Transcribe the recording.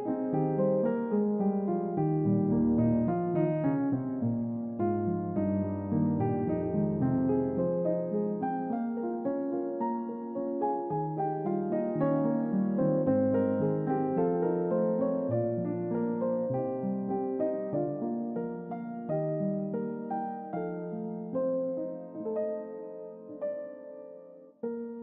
(no speech)